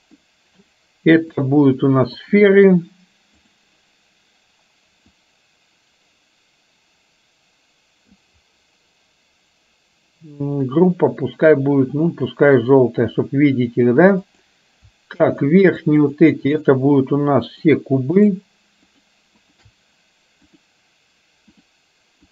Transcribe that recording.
Это будут у нас сферы. Группа пускай будет, ну пускай желтая, чтобы видеть их, да. Так, верхние вот эти, это будут у нас все кубы.